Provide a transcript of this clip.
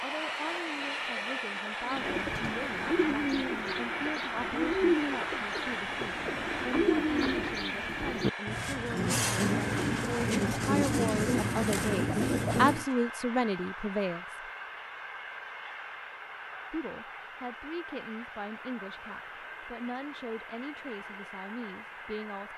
Although autonomous visions and thousands to millions and field operations trucks through the sea, when the communication was present in the civil entire wars of other days, absolute serenity prevails. Poodle had 3 kittens by an English cat, but none showed any trace of the Siamese, being all